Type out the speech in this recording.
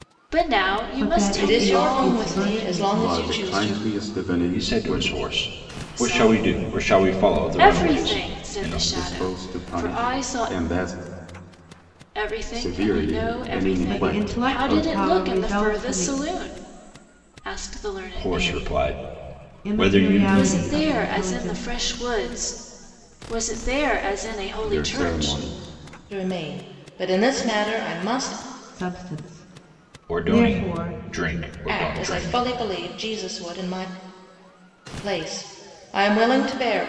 But now you must take it along with me as long as you choose to. He said to his horse, "What shall we do, or shall we follow the everything," said the shadow, "for I saw everything, and we know everything." "How did it look in the furthest saloon?" asked the learned man. Horse replied, "Whether you was it there as in the fresh woods? Was it there as in a holy church?" "Remain, but in this matter I must substance. Ordoni, drink, or act as I fully believe Jesus would in my place. I am willing to bear